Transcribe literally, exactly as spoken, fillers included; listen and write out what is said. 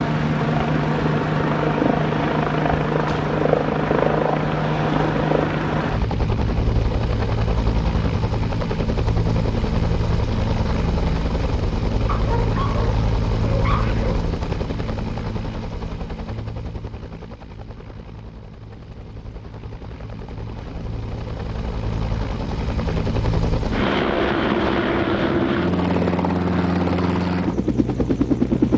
(no speech)